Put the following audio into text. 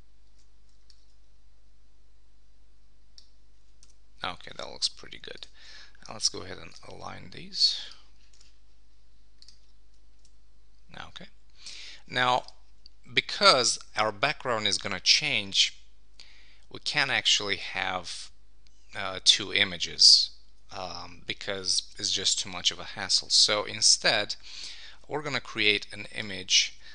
Okay, that looks pretty good. Now let's go ahead and align these. Okay. Now, because our background is going to change, we can't actually have two images because it's just too much of a hassle. So instead, we're going to create an image